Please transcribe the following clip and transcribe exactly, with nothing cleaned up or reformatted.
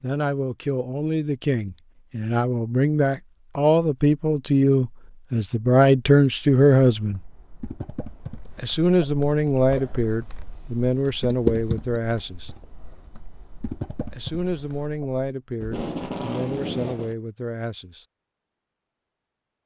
Then I will kill only the king, and I will bring back all the people to you as the bride turns to her husband." As soon as the morning light appeared, the men were sent away with their asses. As soon as the morning light appeared, the men were sent away with their asses.